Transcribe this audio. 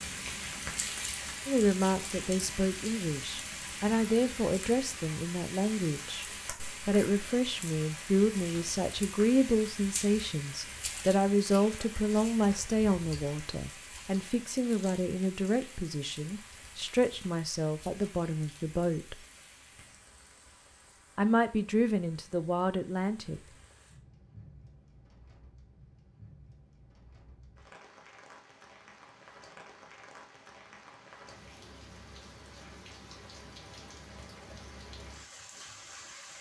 They remarked that they spoke English, and I therefore addressed them in that language. But it refreshed me and filled me with such agreeable sensations that I resolved to prolong my stay on the water, and fixing the rudder in a direct position, stretched myself at the bottom of the boat. I might be driven into the wild Atlantic.